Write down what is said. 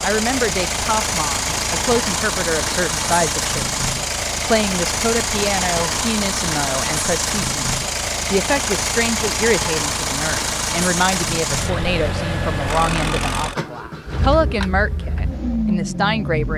I remember David Kaufman, a close interpreter of certain sides of things, playing this coda piano, pianissimo, and fortissimo. The effect was strangely irritating to the nerve, and reminded me of a tornado seen from the wrong end of an opera glass. Kullak and Mertke, in the Steingraber